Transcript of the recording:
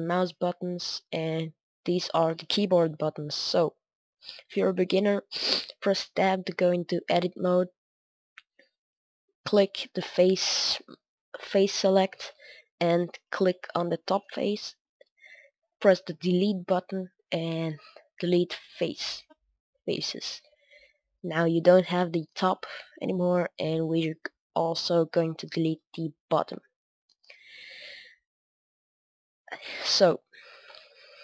mouse buttons, and these are the keyboard buttons. So if you're a beginner, press tab to go into edit mode, click the face select and click on the top face, press the delete button and delete faces. Now you don't have the top anymore, and we're also going to delete the bottom. So